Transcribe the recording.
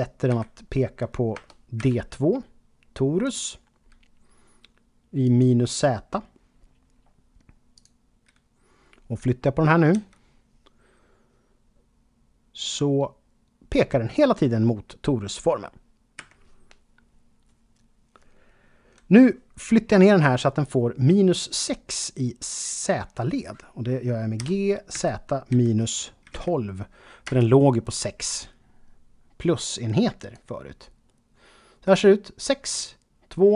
sätter dem att peka på D2, torus, i minus Z. Och flyttar jag på den här nu, så pekar den hela tiden mot torusformen. Nu flyttar jag ner den här så att den får minus 6 i Z-led. Och det gör jag med G, Z minus 12. För den låg ju på 6 plusenheter förut. Det här ser ut 6, 2,